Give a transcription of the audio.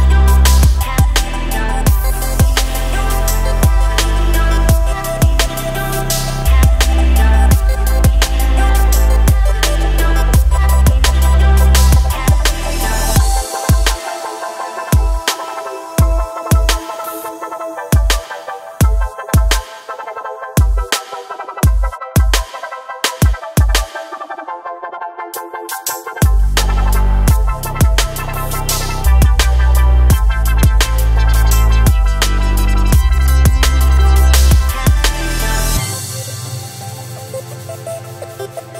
(no speech)